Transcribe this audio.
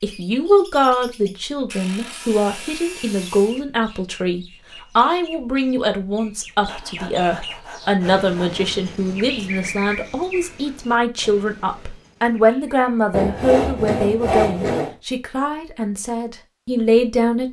If you will guard the children who are hidden in the golden apple tree, I will bring you at once up to the earth. Another magician who lives in this land always eats my children up." And when the grandmother heard where they were going, she cried and said, "He laid down a